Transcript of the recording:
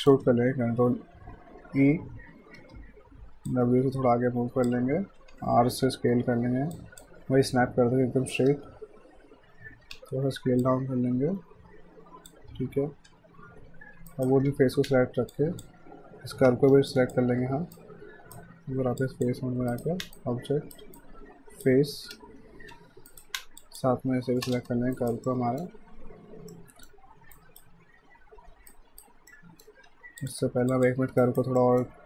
Shoot कर लेंगे, control ई, W से थोड़ा आगे मूव कर लेंगे, R से स्केल कर लेंगे, वही स्नैप कर देंगे एकदम स्ट्रेट, थोड़ा स्केल डाउन कर लेंगे, ठीक है। अब वो भी फेस को सिलेक्ट रख के इस कर्व को भी सिलेक्ट कर लेंगे, हाँ अगर आप इस फेस मोड में आकर ऑब्जेक्ट फेस साथ में ऐसे भी सिलेक्ट कर लेंगे कर्व को हमारा। इससे पहले हम 1 मिनट कर्व को थोड़ा और